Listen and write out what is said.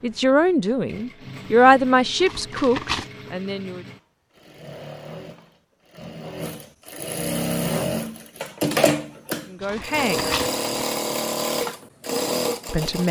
It's your own doing. You're either my ship's cook, and then you're... and go hang.